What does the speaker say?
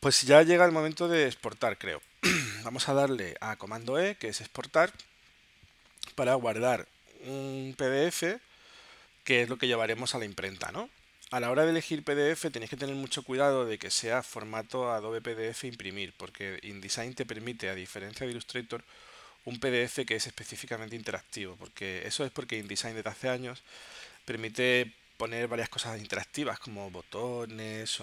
Pues ya llega el momento de exportar, creo. Vamos a darle a comando E, que es exportar, para guardar un PDF, que es lo que llevaremos a la imprenta, ¿no? A la hora de elegir PDF tenéis que tener mucho cuidado de que sea formato Adobe PDF imprimir, porque InDesign te permite, a diferencia de Illustrator, un PDF que es específicamente interactivo, porque eso es porque InDesign desde hace años permite poner varias cosas interactivas como botones